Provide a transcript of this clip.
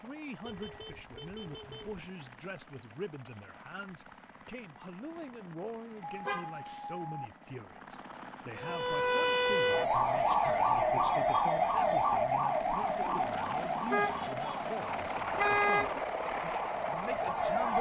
300 fishwomen with bushes dressed with ribbons in their hands came hallooing and roaring against me like so many furies. They have but one finger upon each hand with which they perform everything in as perfect a manner as we do who have 4 besides the thumb, and make a tambour